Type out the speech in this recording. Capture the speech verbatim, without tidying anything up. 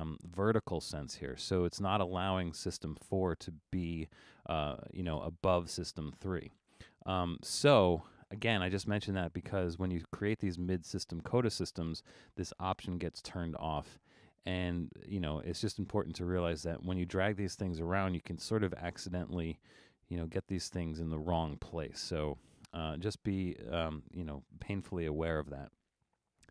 um, vertical sense here. So it's not allowing system four to be, uh, you know, above system three. Um, so again, I just mentioned that because when you create these mid-system CODA systems, this option gets turned off. And, you know, it's just important to realize that when you drag these things around, you can sort of accidentally, you know, get these things in the wrong place. So uh, just be, um, you know, painfully aware of that.